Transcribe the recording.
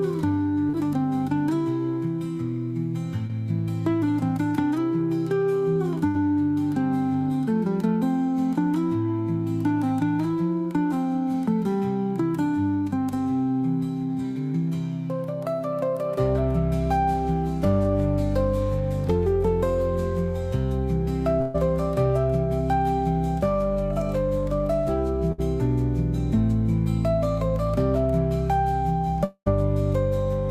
(no speech)